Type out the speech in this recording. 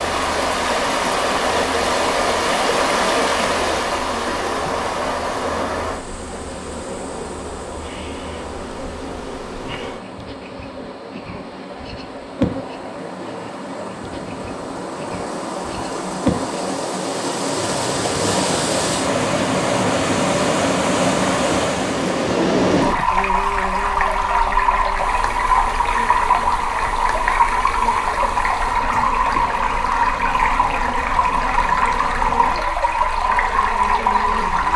(no speech)